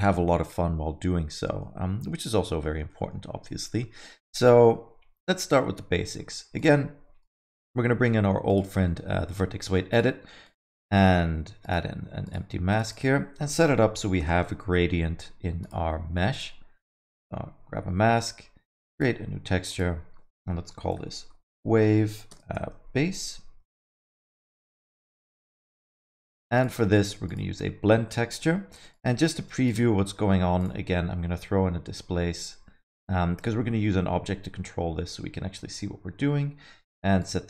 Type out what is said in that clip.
have a lot of fun while doing so, which is also very important, obviously. So let's start with the basics. Again, we're going to bring in our old friend, the vertex weight edit, and add in an empty mask here and set it up so we have a gradient in our mesh. Grab a mask, create a new texture, and let's call this wave base. And for this, we're going to use a blend texture. And just to preview what's going on, again, I'm going to throw in a displace because we're going to use an object to control this so we can actually see what we're doing, and set